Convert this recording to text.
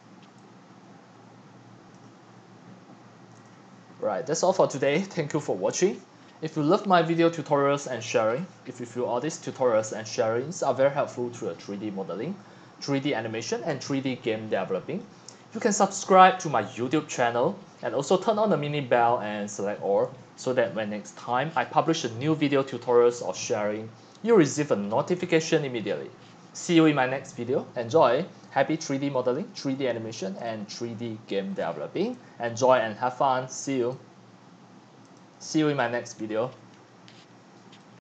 Right, that's all for today. Thank you for watching. If you love my video tutorials and sharing, if you feel all these tutorials and sharings are very helpful to your 3D modeling, 3D animation, and 3D game developing, you can subscribe to my YouTube channel and also turn on the mini bell and select all, so that when next time I publish a new video tutorials or sharing, you'll receive a notification immediately. See you in my next video. Enjoy! Happy 3D modeling, 3D animation, and 3D game developing. Enjoy and have fun. See you in my next video.